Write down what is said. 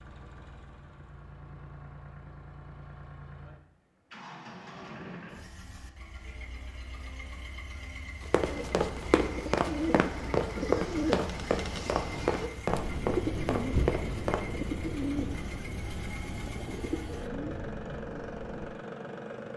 (no speech)